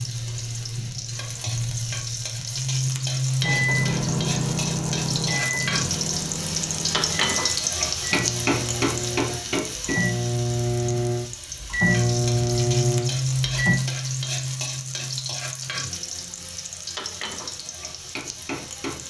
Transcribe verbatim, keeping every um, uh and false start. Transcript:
(no speech)